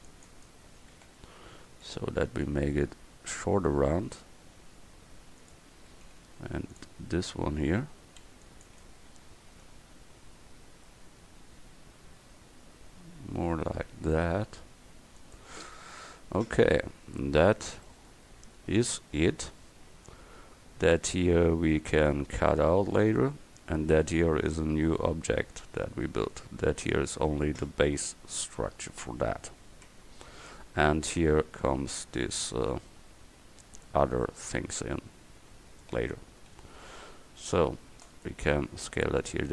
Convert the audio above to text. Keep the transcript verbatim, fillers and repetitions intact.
so that we make it short around, and this one here more like that. Okay, that is it. That here we can cut out later, and that here is a new object that we built. That here is only the base structure for that. And here comes this uh, other things in later. So we can scale that here